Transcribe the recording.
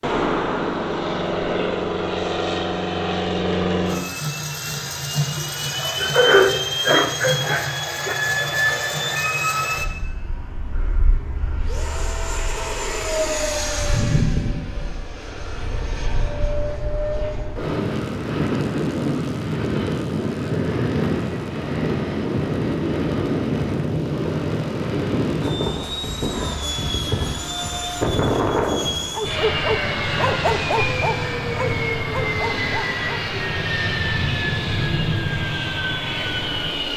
(no speech)